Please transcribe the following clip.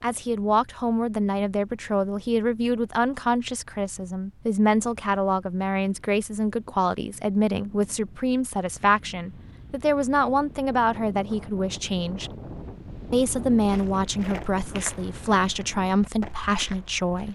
As he had walked homeward the night of their betrothal, he had reviewed with unconscious criticism his mental catalogue of Marian's graces and good qualities, admitting, with supreme satisfaction, that there was not one thing about her that he could wish changed. The face of the man watching her breathlessly flashed a triumphant, passionate joy.